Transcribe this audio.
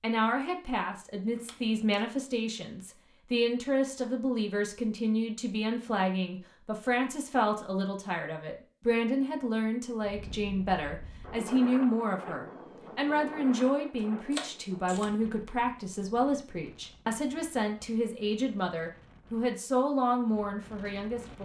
An hour had passed. Amidst these manifestations, the interest of the believers continued to be unflagging, but Francis felt a little tired of it. Brandon had learned to like Jane better, as he knew more of her, and rather enjoyed being preached to by one who could practice as well as preach. A message was sent to his aged mother, who had so long mourned for her youngest boy.